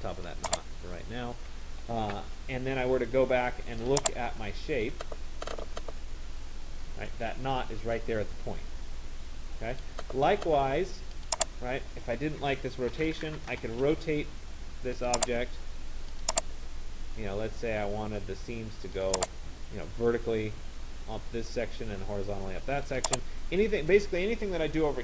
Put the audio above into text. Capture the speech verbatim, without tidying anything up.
top of that knot for right now. Uh, and then I were to go back and look at my shape, right, that knot is right there at the point. Okay. Likewise, right, if I didn't like this rotation, I could rotate this object. You know, let's say I wanted the seams to go, you know, vertically up this section and horizontally up that section. Anything, basically anything that I do over